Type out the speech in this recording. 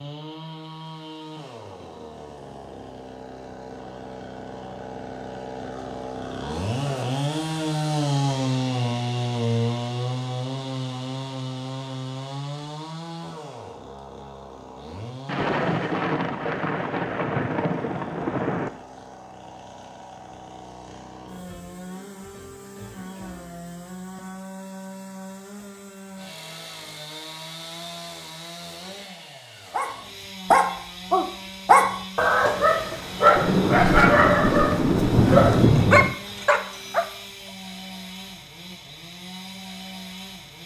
(no speech)